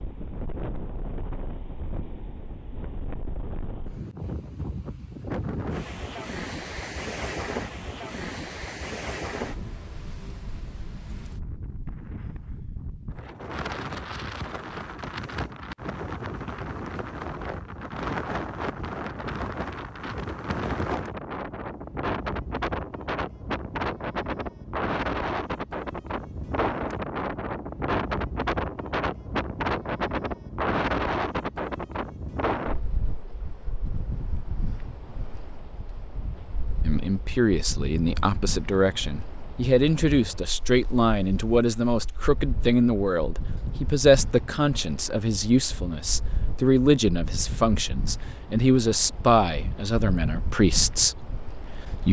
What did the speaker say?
Imperiously in the opposite direction. He had introduced a straight line into what is the most crooked thing in the world. He possessed the conscience of his usefulness, the religion of his functions, and he was a spy as other men are priests.